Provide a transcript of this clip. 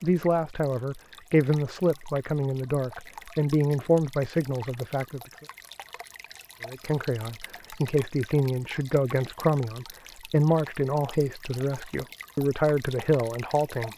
These last, however, gave them the slip by coming in the dark, and being informed by signals of the fact that the Cenchreae, in case the Athenians should go against Crommyon, and marched in all haste to the rescue, who retired to the hill, and halting,